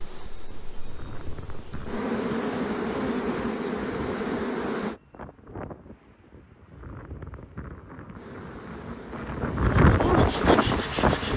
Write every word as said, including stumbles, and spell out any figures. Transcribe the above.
(no speech)